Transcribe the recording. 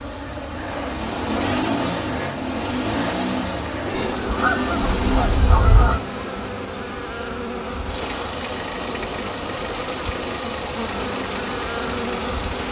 (no speech)